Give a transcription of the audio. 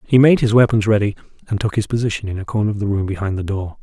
He made his weapons ready and took his position in a corner of the room behind the door.